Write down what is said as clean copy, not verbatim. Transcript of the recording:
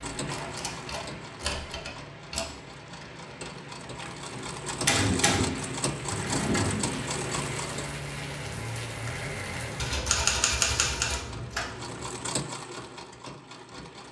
(no speech)